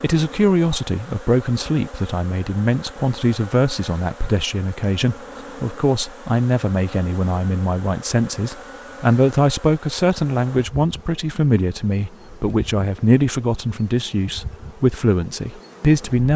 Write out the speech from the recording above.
It is a curiosity of broken sleep that I made immense quantities of verses on that pedestrian occasion. Of course, I never make any when I am in my right senses, and that I spoke a certain language once pretty familiar to me, but which I have nearly forgotten from disuse, with fluency. It is to be now